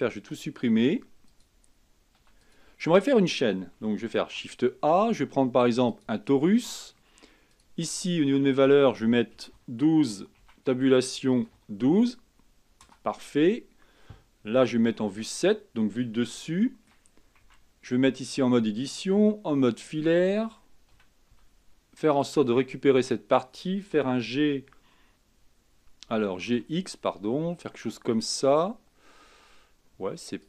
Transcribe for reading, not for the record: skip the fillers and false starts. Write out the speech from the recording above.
je vais tout supprimer. J'aimerais faire une chaîne. Donc je vais faire Shift A. Je vais prendre par exemple un torus. Ici, au niveau de mes valeurs, je vais mettre 12, tabulation 12. Parfait. Là, je vais mettre en vue 7, donc vue de dessus. Je vais mettre ici en mode édition, en mode filaire. Faire en sorte de récupérer cette partie, faire un G. Alors, GX, pardon, faire quelque chose comme ça. Ouais, c'est